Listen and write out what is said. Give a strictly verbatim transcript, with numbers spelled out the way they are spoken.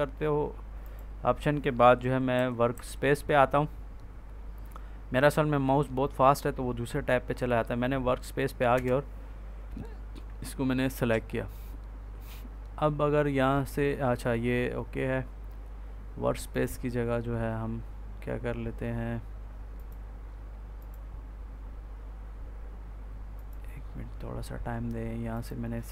करते हो ऑप्शन के बाद जो है मैं वर्क स्पेस पे आता हूँ। मेरा असल में माउस बहुत फास्ट है तो वो दूसरे टैब पे चला जाता है। मैंने वर्क स्पेस पे आ गया और इसको मैंने सेलेक्ट किया। अब अगर यहाँ से अच्छा ये ओके है, वर्क स्पेस की जगह जो है हम क्या कर लेते हैं, एक मिनट थोड़ा सा टाइम दें। यहाँ से मैंने